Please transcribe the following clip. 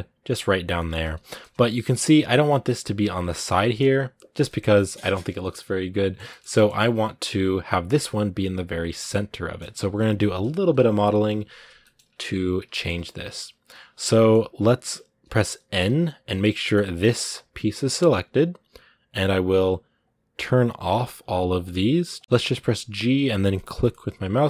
just right down there. But you can see I don't want this to be on the side here, just because I don't think it looks very good. So I want to have this one be in the very center of it. So we're going to do a little bit of modeling to change this. So let's press N and make sure this piece is selected. And I will turn off all of these. Let's just press G and then click with my mouse